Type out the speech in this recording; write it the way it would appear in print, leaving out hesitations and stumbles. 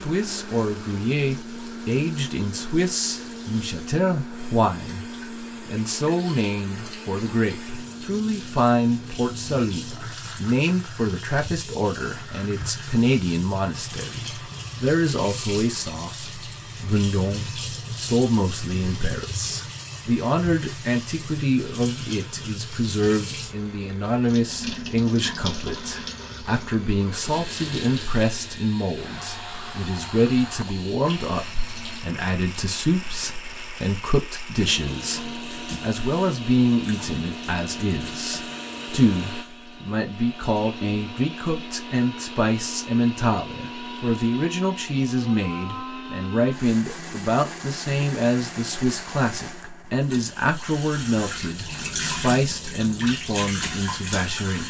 Swiss or Gruyere, aged in Swiss Neuchâtel wine and so named for the grape. Truly fine Port Salut, named for the Trappist order and its Canadian monastery. There is also a soft Vendôme sold mostly in Paris. The honored antiquity of it is preserved in the anonymous English couplet: after being salted and pressed in molds, it is ready to be warmed up and added to soups and cooked dishes, as well as being eaten as is. 2. Might be called a recooked and spiced Emmentaler, for the original cheese is made and ripened about the same as the Swiss classic, and is afterward melted, spiced, and reformed into Vacherin.